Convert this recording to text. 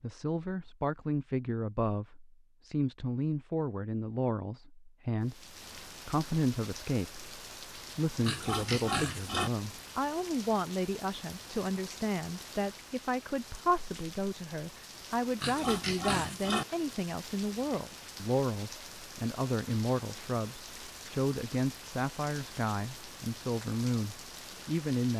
The silver, sparkling figure above seems to lean forward in the laurels and, confident of escape, listens to the little figure below. I only want Lady Ushant to understand that if I could possibly go to her, I would rather do that than anything else in the world. Laurels and other immortal shrubs showed against sapphire sky and silver moon, even in that